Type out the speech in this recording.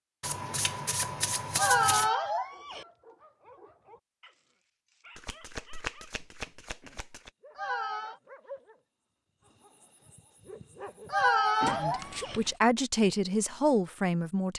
which agitated his whole frame of mortality.